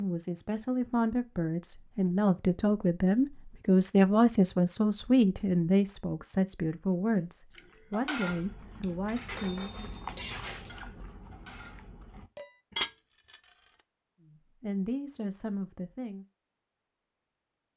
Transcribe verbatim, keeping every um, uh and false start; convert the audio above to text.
was especially fond of birds and loved to talk with them because their voices were so sweet and they spoke such beautiful words. One day, the white tree and these are some of the things